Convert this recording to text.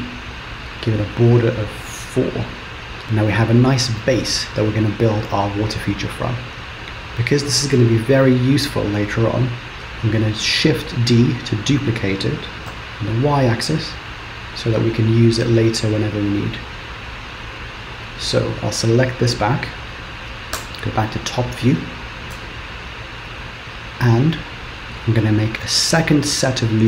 Give it a border of 4. Now we have a nice base that we're going to build our water feature from. Because this is going to be very useful later on, I'm going to Shift D to duplicate it on the Y-axis so that we can use it later whenever we need. So I'll select this back, go back to top view, and I'm going to make a second set of loops